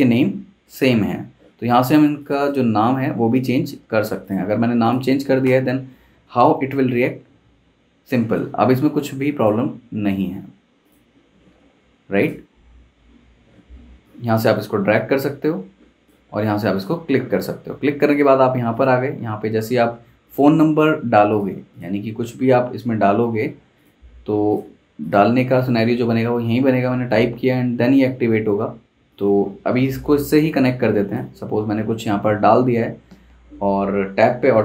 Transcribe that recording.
Name same है, तो यहाँ से हम इनका जो नाम है वो भी चेंज कर सकते हैं। अगर मैंने नाम चेंज कर दिया है then how it will react, simple, अब इसमें कुछ भी प्रॉब्लम नहीं है, राइट। यहाँ से आप इसको ड्रैग कर सकते हो और यहाँ से आप इसको क्लिक कर सकते हो। क्लिक करने के बाद आप यहाँ पर आ गए। यहाँ पे जैसे आप फ़ोन नंबर डालोगे, यानी कि कुछ भी आप इसमें डालोगे तो डालने का सिनेरियो जो बनेगा वो यहीं बनेगा। मैंने टाइप किया एंड देन ही एक्टिवेट होगा। तो अभी इसको इससे ही कनेक्ट कर देते हैं। सपोज़ मैंने कुछ यहाँ पर डाल दिया है और टैब पे